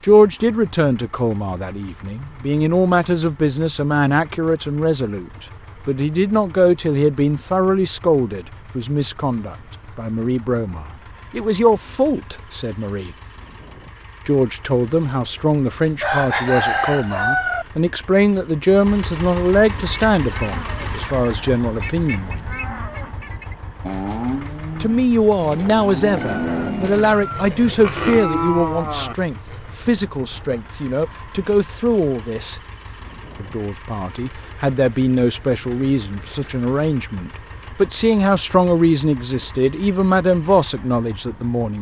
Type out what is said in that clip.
George did return to Colmar that evening, being in all matters of business a man accurate and resolute, but he did not go till he had been thoroughly scolded for his misconduct by Marie Bromar. "It was your fault," said Marie. George told them how strong the French party was at Colmar, and explained that the Germans had not a leg to stand upon, as far as general opinion went. "To me you are, now as ever, but Alaric, I do so fear that you will want strength, physical strength, to go through all this." Of Dawe's party, had there been no special reason for such an arrangement, but seeing how strong a reason existed, even Madame Voss acknowledged that the morning